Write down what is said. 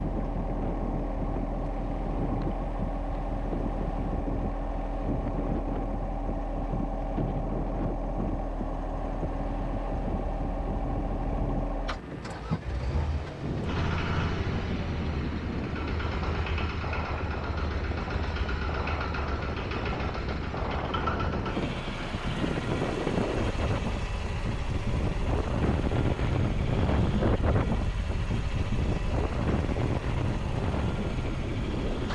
(no speech)